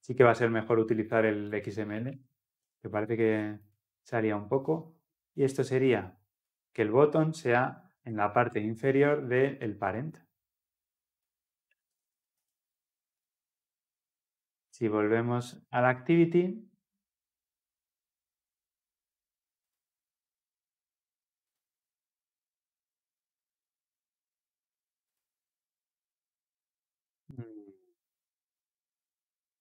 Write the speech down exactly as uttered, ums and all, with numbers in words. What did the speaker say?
sí que va a ser mejor utilizar el X M L, que parece que se haría un poco. Y esto sería que el botón sea en la parte inferior del parent. Si volvemos a la activity,